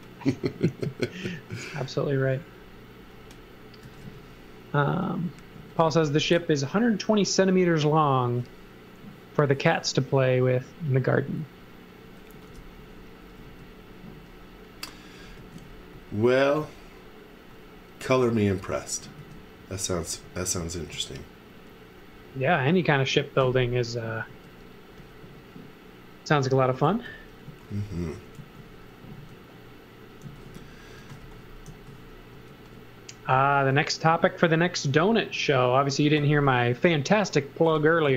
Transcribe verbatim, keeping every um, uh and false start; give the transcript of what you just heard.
Absolutely right. Um, Paul says the ship is one hundred twenty centimeters long for the cats to play with in the garden. Well, color me impressed. That sounds that sounds interesting. Yeah, any kind of shipbuilding is uh, sounds like a lot of fun. Mm-hmm. Uh, the next topic for the next donut show. Obviously, you didn't hear my fantastic plug earlier.